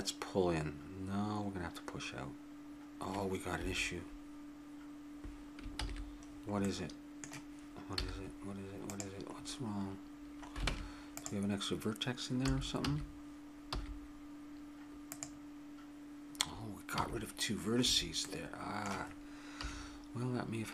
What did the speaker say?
Let's pull in. No, we're gonna have to push out. Oh, we got an issue. What is it? What is it? What is it? What is it? What's wrong? Do we have an extra vertex in there or something? Oh, we got rid of 2 vertices there. Ah. Well, that may have